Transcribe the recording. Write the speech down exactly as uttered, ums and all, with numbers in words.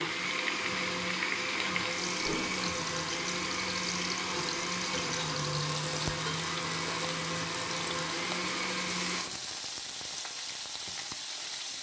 (no speech)